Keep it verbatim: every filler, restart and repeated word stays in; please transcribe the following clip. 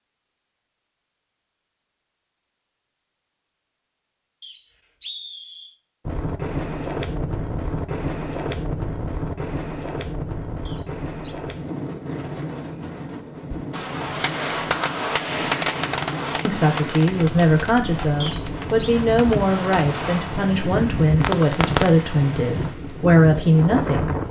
Socrates was never conscious of would be no more right than to punish one twin for what his brother twin did, whereof he knew nothing,